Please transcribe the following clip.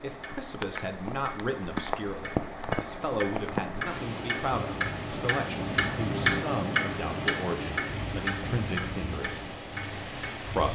If Chrysippus had not written obscurely, this fellow would have had nothing to be proud of. Selection includes some of doubtful origin, but intrinsic interest. Trust.